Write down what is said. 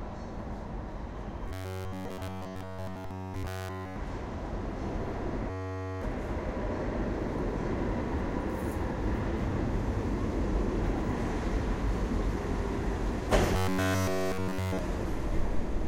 (no speech)